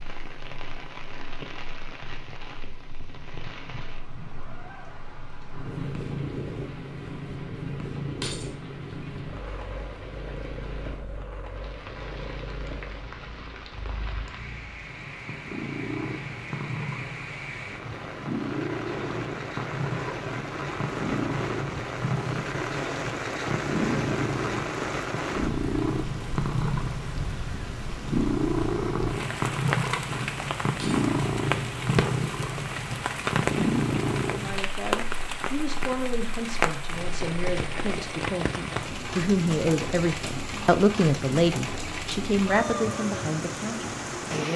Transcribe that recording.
Huntsman, so near the prince to whom he owed everything. Without looking at the lady, she came rapidly from behind the counter.